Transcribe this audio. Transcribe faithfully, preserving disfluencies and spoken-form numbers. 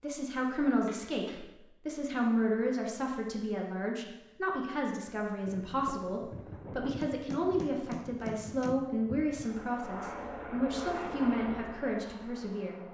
This is how criminals escape. This is how murderers are suffered to be at large, not because discovery is impossible, but because it can only be effected by a slow and wearisome process in which so few men have courage to persevere.